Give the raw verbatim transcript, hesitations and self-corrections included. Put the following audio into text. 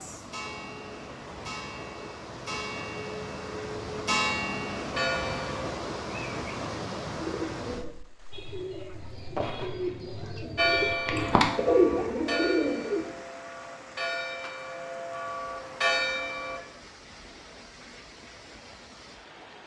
(no speech)